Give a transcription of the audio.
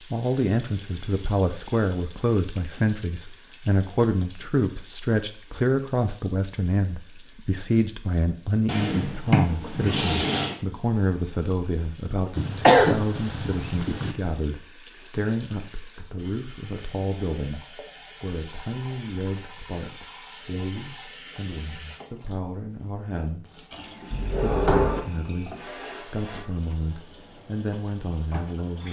All the entrances to the palace square were closed by sentries, and a cordon of troops stretched clear across the western end, besieged by an uneasy throng of citizens. The corner of the Sadovia, about 2,000 citizens had gathered, staring up at the roof of a tall building, where a tiny red spark slowly and waved. The power in our hands, sadly, stopped for a moment, and then went on in a low voice.